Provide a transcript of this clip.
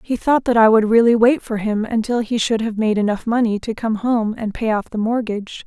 He thought that I would really wait for him until he should have made enough money to come home and pay off the mortgage.